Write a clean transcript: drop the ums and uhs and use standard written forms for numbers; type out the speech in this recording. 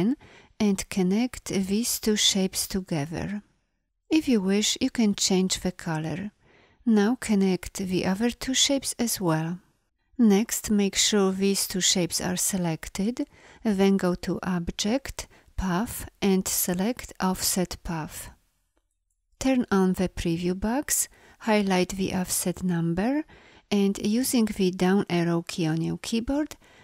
and connect these two shapes together. If you wish, you can change the color. Now connect the other two shapes as well. Next, make sure these two shapes are selected, then go to Object, Path and select Offset Path. Turn on the preview box, highlight the offset number, and using the down arrow key on your keyboard,